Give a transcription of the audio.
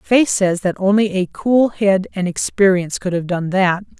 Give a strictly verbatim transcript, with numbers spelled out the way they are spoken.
Faith says that only a cool head and experience could have done that.